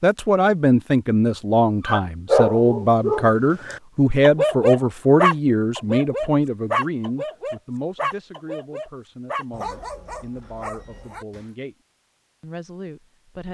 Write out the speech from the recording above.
"That's what I've been thinking this long time," said old Bob Carter, who had for over 40 years made a point of agreeing with the most disagreeable person at the moment in the bar of the Bull and Gate. Resolute, but